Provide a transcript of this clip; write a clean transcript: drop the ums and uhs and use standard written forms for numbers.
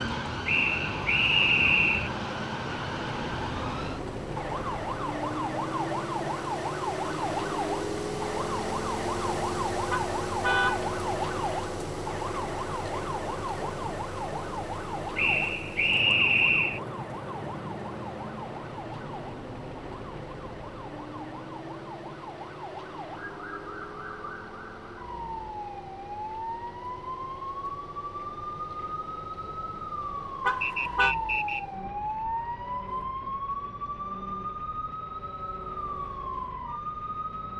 (no speech)